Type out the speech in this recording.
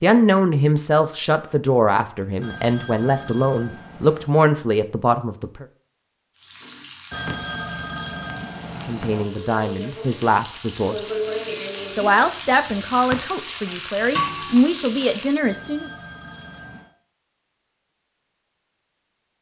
The unknown himself shut the door after him, and when left alone, looked mournfully at the bottom of the purse containing the diamond, his last resource. So I'll step and call a coach for you, Clary, and we shall be at dinner as soon